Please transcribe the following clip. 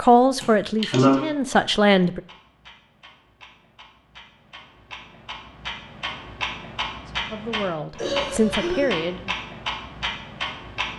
calls for at least 10 such land. Of the world since a period